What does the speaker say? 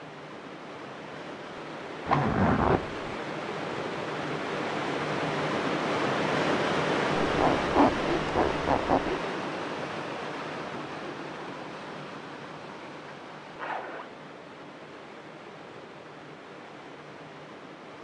(no speech)